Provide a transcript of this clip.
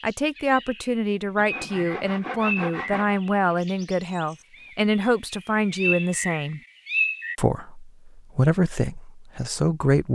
I take the opportunity to write to you and inform you that I am well and in good health, and in hopes to find you in the same. 4. Whatever thing has so great